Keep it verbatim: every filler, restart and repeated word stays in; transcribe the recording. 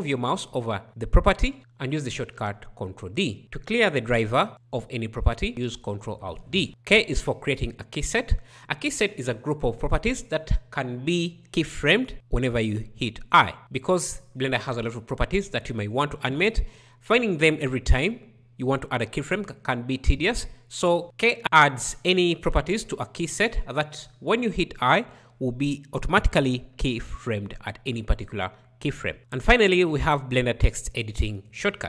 Move your mouse over the property and use the shortcut control D. To clear the driver of any property, use control alt D. K is for creating a key set. A key set is a group of properties that can be keyframed whenever you hit I. Because Blender has a lot of properties that you might want to animate, finding them every time you want to add a keyframe can be tedious. So K adds any properties to a key set that when you hit I will be automatically keyframed at any particular keyframe. And finally, we have Blender text editing shortcut.